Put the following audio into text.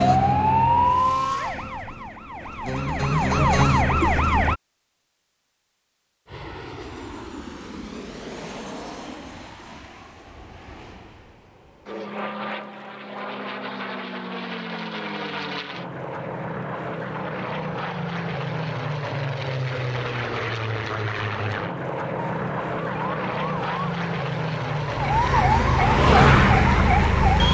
(no speech)